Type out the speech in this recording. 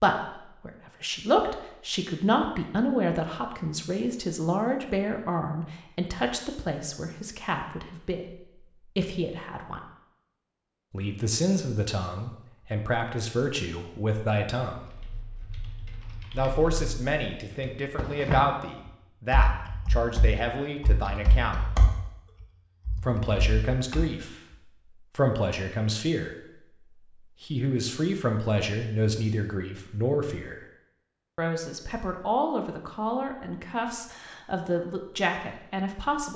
but wherever she looked she could not be unaware that Hopkins raised his large bare arm and touched the place where his cap would have been, if he had had one. Leave the sins of the tongue, and practice virtue with thy tongue. Thou forcest many to think differently about thee, that charge they heavily to thine account. From pleasure comes grief, from pleasure comes fear. He who is free from pleasure knows neither grief nor fear. Roses peppered all over the collar and cuffs of the jacket, and if possible